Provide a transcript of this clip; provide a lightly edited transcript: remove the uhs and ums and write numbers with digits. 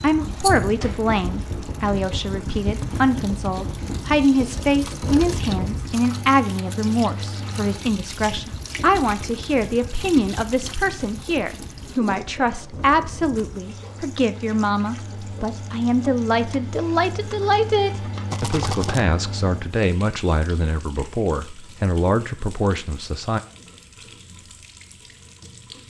I'm horribly to blame, Alyosha repeated, unconsoled, hiding his face in his hands in an agony of remorse for his indiscretion. I want to hear the opinion of this person here, whom I trust absolutely. Forgive your mamma, but I am delighted. The physical tasks are today much lighter than ever before, and a larger proportion of society